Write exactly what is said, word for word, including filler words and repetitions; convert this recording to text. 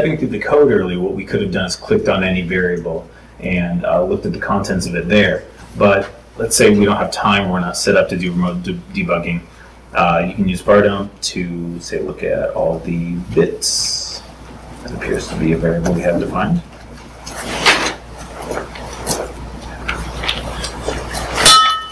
Stepping through the code early, what we could have done is clicked on any variable and uh, looked at the contents of it there. But let's say we don't have time, or we're not set up to do remote de debugging. Uh, you can use vardump to, say, look at all the bits. That appears to be a variable we have defined.